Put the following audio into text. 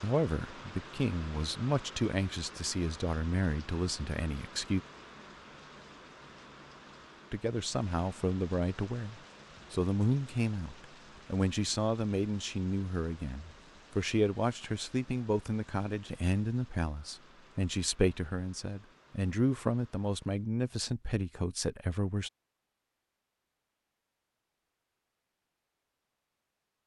However, the king was much too anxious to see his daughter married to listen to any excuse. Together somehow for the bride to wear. So the moon came out, and when she saw the maiden she knew her again, for she had watched her sleeping both in the cottage and in the palace. And she spake to her and said, and drew from it the most magnificent petticoats that ever were